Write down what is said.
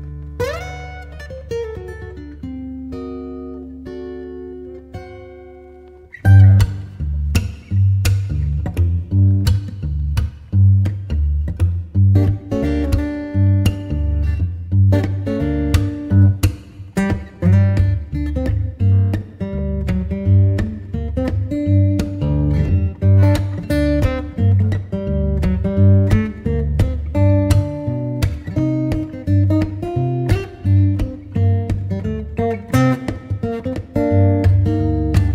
(no speech)